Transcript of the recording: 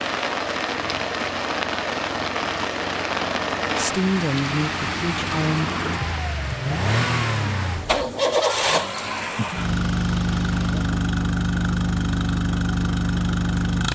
Steamed and meet the huge iron.